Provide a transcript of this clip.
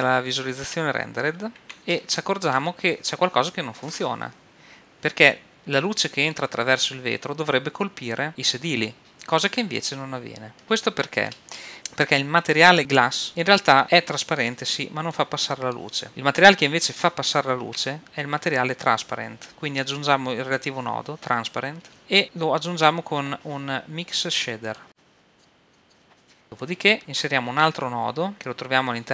la visualizzazione rendered e ci accorgiamo che c'è qualcosa che non funziona, perché la luce che entra attraverso il vetro dovrebbe colpire i sedili, cosa che invece non avviene. Questo perché? Perché il materiale glass in realtà è trasparente, sì, ma non fa passare la luce. Il materiale che invece fa passare la luce è il materiale transparent, quindi aggiungiamo il relativo nodo transparent e lo aggiungiamo con un mix shader. Dopodiché inseriamo un altro nodo che lo troviamo all'interno